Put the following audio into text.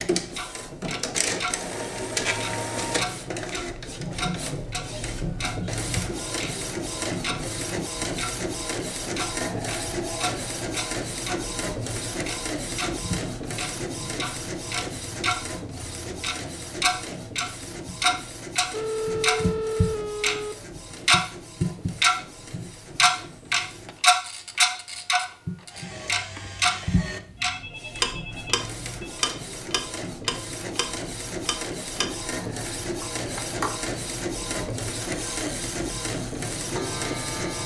(no speech)